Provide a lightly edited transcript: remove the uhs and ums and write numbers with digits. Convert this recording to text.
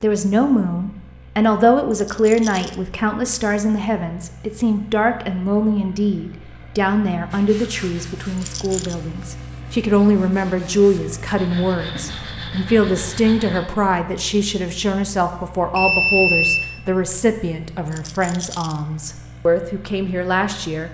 There was no moon, and although it was a clear night with countless stars in the heavens, it seemed dark and lonely indeed down there under the trees between the school buildings. She could only remember Julia's cutting words and feel the sting to her pride that she should have shown herself before all beholders the recipient of her friend's alms. Worth, who came here last year,